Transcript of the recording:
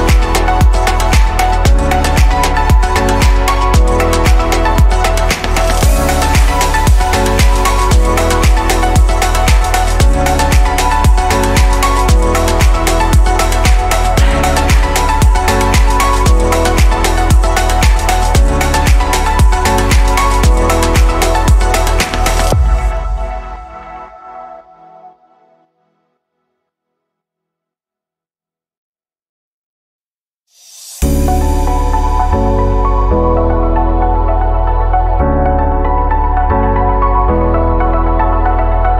(no speech)